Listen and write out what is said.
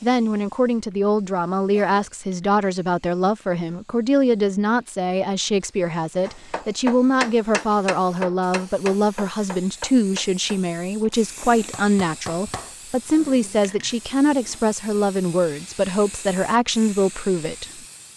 Then, when according to the old drama, Lear asks his daughters about their love for him, Cordelia does not say, as Shakespeare has it, that she will not give her father all her love, but will love her husband too should she marry, which is quite unnatural, but simply says that she cannot express her love in words, but hopes that her actions will prove it.